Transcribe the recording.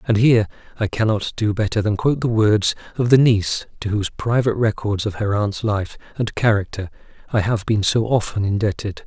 And here I cannot do better than quote the words of the niece to whose private records of her aunt's life and character I have been so often indebted.